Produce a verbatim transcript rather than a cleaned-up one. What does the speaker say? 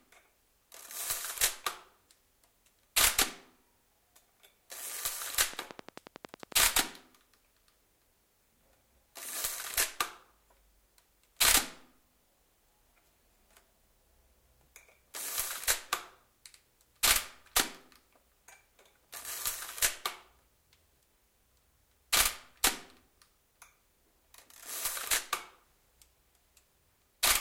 (no speech)